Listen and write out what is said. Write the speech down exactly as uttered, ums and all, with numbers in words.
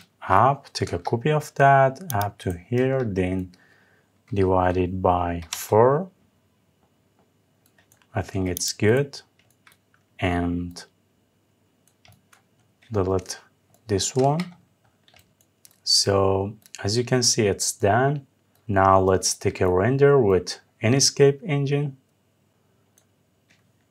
app, take a copy of that app to here, then divide it by four. I think it's good. And delete this one. So as you can see, it's done. Now let's take a render with Inkscape engine.